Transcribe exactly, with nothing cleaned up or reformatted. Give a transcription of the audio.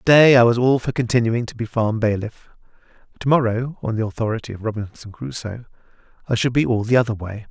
Today I was all for continuing to be farm bailiff. Tomorrow, on the authority of Robinson Crusoe, I should be all the other way.